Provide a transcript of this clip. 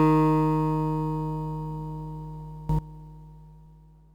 (no speech)